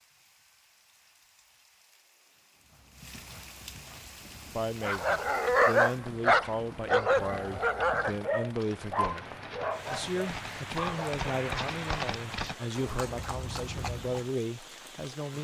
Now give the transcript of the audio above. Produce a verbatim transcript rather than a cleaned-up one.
By Megan, then unbelief followed by inquiry, then unbelief again. This year, a king who has neither army nor money, as you have heard my conversation with my brother Louis, has no means